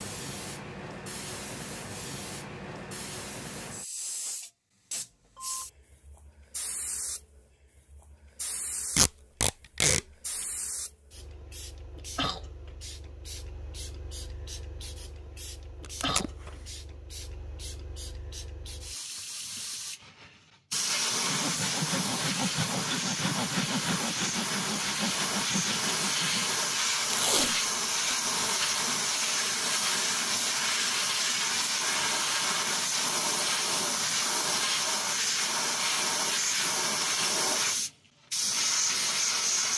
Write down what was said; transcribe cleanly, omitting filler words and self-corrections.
(no speech)